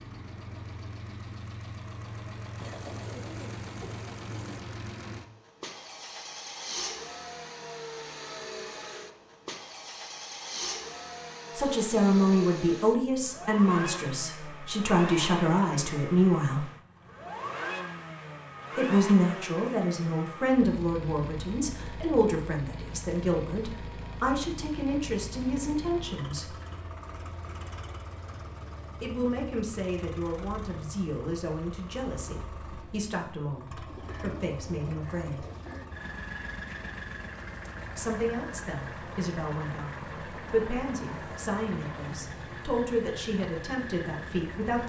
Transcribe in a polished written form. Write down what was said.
Such a ceremony would be odious and monstrous. She tried to shut her eyes to it meanwhile. It was natural that as an old friend of Lord Warburton's, an older friend, that is, than Gilbert, I should take an interest in his intentions. It will make him say that your want of zeal is owing to jealousy. He stopped a moment. Her face made him afraid. Something else, then, Isabel went on. But Pansy, sighing at this, told her that she had attempted that feat without